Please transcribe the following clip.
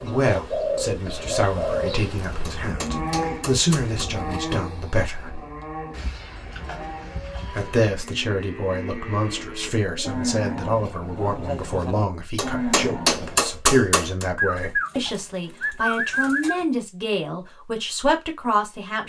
Well, said Mr. Sowerberry, taking up his hat, the sooner this job is done, the better. At this, the charity boy looked monstrous fierce and said that Oliver would want one before long if he cut jokes with his superiors in that way. Viciously, by a tremendous gale which swept across the Hampshire